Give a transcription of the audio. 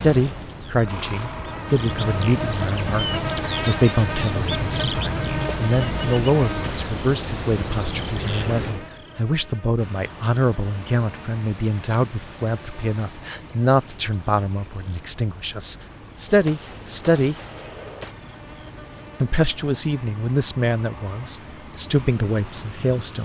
"Steady!" cried Eugene. He had recovered immediately from Margaret, as they bumped heavily against the wreck, and then in a lower voice reversed his late apostrophe and added, "I wish the boat of my honorable and gallant friend may be endowed with philanthropy enough not to turn bottom upward and extinguish us. Steady! Steady!" Tempestuous evening, when this man that was, stooping to wipe some hailstones